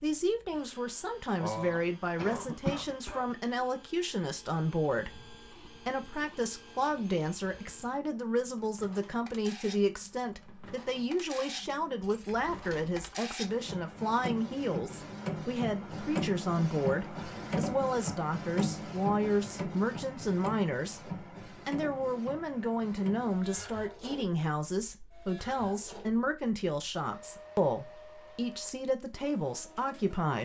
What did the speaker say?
These evenings were sometimes varied by recitations from an elocutionist on board, and a practiced clog dancer excited the risibles of the company to the extent that they usually shouted with laughter at his exhibition of flying heels. We had preachers on board, as well as doctors, lawyers, merchants, and miners, and there were women going to Nome to start eating houses, hotels, and mercantile shops, full, each seat at the tables occupied.